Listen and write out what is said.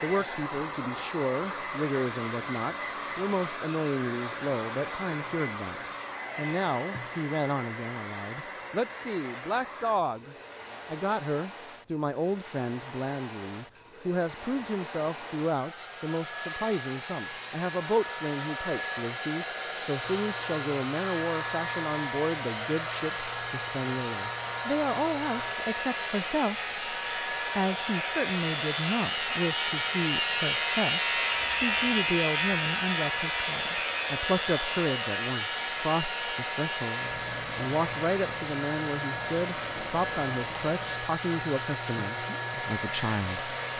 The workpeople, to be sure, riggers and whatnot, were most annoyingly slow, but time cured that. And now, he ran on again aloud. Let's see, Black Dog. I got her through my old friend Blandly, who has proved himself throughout the most surprising trump. I have a boatswain who pipes, you'll see, so things shall go man-o'-war fashion on board the good ship Hispaniola. They are all out, except herself, as he certainly did not wish to see herself. He greeted the old woman and read his card. I plucked up courage at once, crossed the threshold, and walked right up to the man where he stood, propped on his crutch, talking to a customer, like a child.